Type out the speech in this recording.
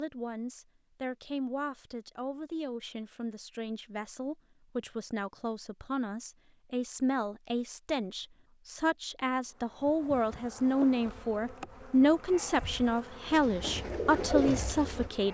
at once there came wafted over the ocean from the strange vessel, which was now close upon us, a smell, a stench, such as the whole world has no name for, no conception of, hellish, utterly suffocating.